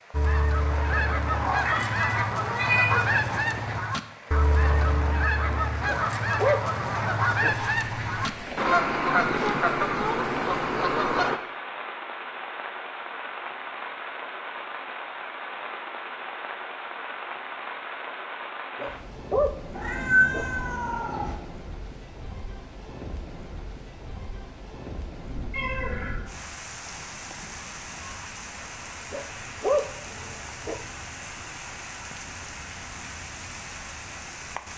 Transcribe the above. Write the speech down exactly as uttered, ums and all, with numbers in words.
(no speech)